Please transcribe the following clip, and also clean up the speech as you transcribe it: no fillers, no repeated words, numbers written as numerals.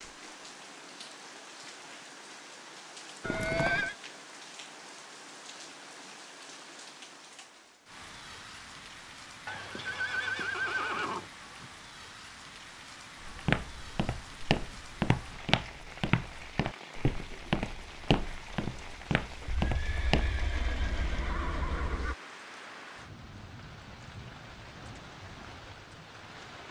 (no speech)